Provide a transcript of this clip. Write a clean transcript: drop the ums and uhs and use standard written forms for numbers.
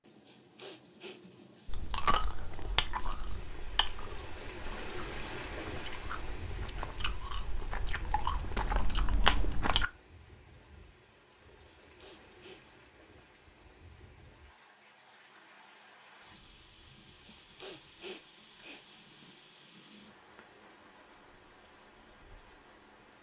(no speech)